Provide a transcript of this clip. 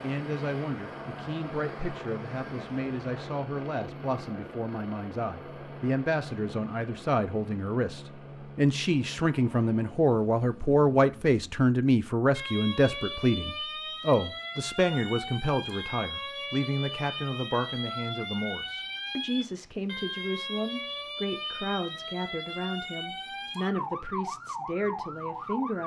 and, as I wondered, the keen, bright picture of the hapless maid as I saw her last blossomed before my mind's eye, the ambassadors on either side holding her wrist, and she shrinking from them in horror while her poor white face turned to me for rescue and desperate pleading. Oh, the Spaniard was compelled to retire, leaving the captain of the bark in the hands of the Moors. Jesus came to Jerusalem. Great crowds gathered around him. None of the priests dared to lay a finger